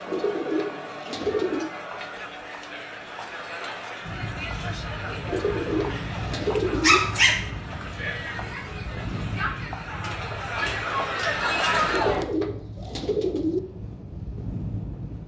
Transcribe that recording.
(no speech)